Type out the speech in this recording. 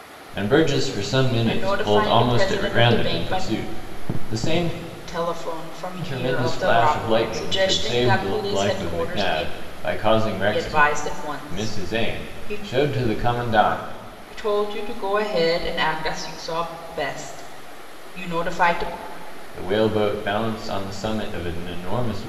and Burgess for some minutes pulled almost at random in pursuit. The same telephone from tremendous flash of lightning could save the life of McNabb by causing Rex to miss his aim, showed to the Commandant. "We told you to go ahead and act as you saw best. You notified the..." The whaleboat balanced on the summit of an enormous